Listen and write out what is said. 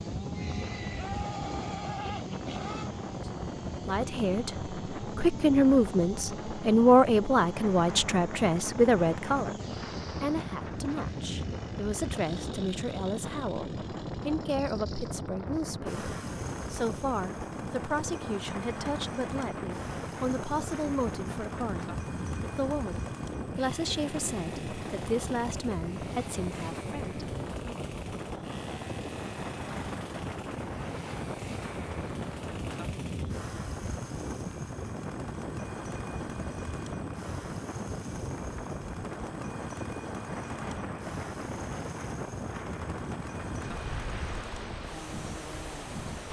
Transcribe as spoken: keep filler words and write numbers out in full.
Light-haired, quick in her movements, and wore a black and white striped dress with a red collar, and a hat to match. It was addressed to Mister Ellis Howell, in care of a Pittsburgh newspaper. So far, the prosecution had touched but lightly on the possible motive for the crime. The woman, Leslie Schaefer, said that this last man had seemed to have a friend.